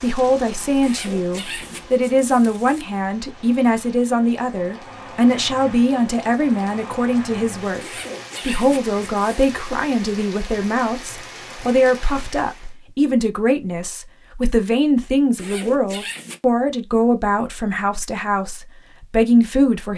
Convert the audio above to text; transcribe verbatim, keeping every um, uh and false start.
Behold, I say unto you, that it is on the one hand, even as it is on the other, and it shall be unto every man according to his work. Behold, O God, they cry unto thee with their mouths, while they are puffed up, even to greatness, with the vain things of the world, or did go about from house to house, begging food for